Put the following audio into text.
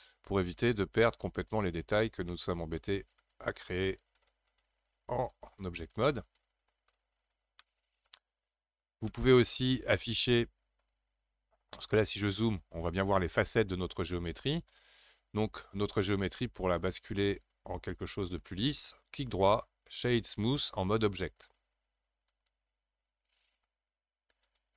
pour éviter de perdre complètement les détails que nous sommes embêtés à créer en Object Mode. Vous pouvez aussi afficher, parce que là si je zoome, on va bien voir les facettes de notre géométrie. Donc notre géométrie, pour la basculer en quelque chose de plus lisse, clic droit, Shade Smooth en mode Object.